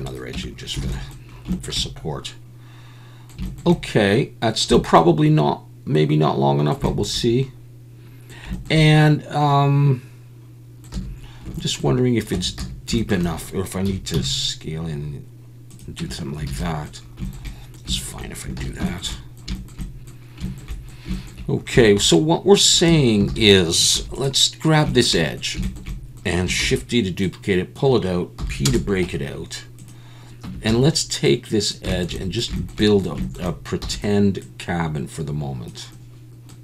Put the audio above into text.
another edging just for support. Okay, that's still probably not, maybe not long enough, but we'll see. And I'm just wondering if it's deep enough, or if I need to scale in and do something like that. It's fine if I do that. Okay, so what we're saying is, let's grab this edge and Shift D to duplicate it, pull it out, P to break it out, and let's take this edge and just build a pretend cabin for the moment.